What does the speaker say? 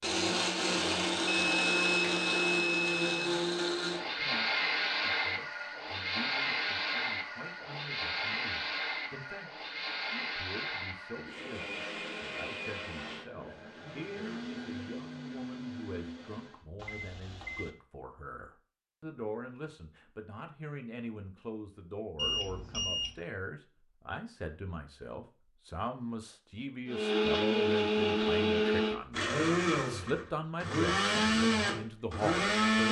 So ill that I said to myself, here is a young woman who has drunk more than is good for her. The door and listened, but not hearing anyone close the door or come upstairs, I said to myself, some mischievous fellow has been playing a trick on me. I slipped on my dress and went into the hall.